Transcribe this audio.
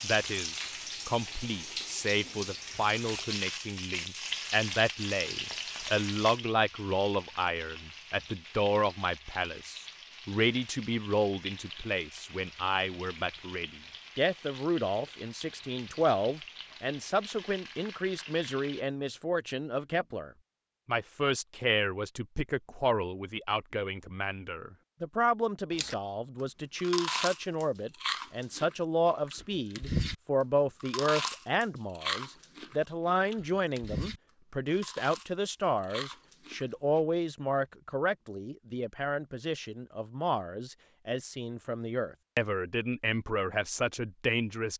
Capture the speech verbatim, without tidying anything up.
that is, complete save for the final connecting link, and that lay, a log-like roll of iron, at the door of my palace, ready to be rolled into place when I were but ready. Death of Rudolf in sixteen twelve, and subsequent increased misery and misfortune of Kepler. My first care was to pick a quarrel with the outgoing commander. The problem to be solved was to choose such an orbit and such a law of speed for both the Earth and Mars that a line joining them, produced out to the stars, should always mark correctly the apparent position of Mars as seen from the Earth. Never did an emperor have such a dangerous